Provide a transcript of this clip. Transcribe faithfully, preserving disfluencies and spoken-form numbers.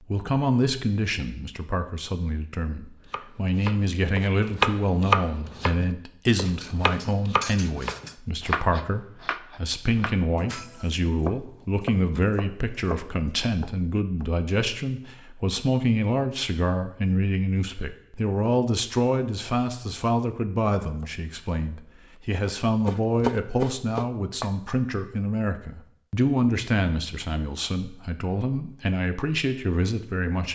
"We'll come on this condition," Mister Parker suddenly determined. "My name is getting a little too well known, and it isn't my own anyway. Mister Parker, as pink and white as usual, looking the very picture of content and good digestion, was smoking a large cigar and reading a newspaper." "They were all destroyed as fast as father could buy them," she explained. "He has found the boy a post now with some printer in America." "I do understand, Mister Samuelson," I told him, "and I appreciate your visit very much.